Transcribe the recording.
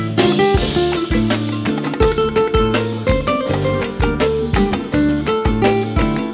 (no speech)